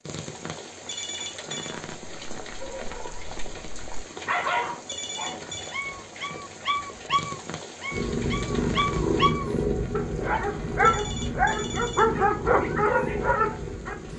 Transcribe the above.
(no speech)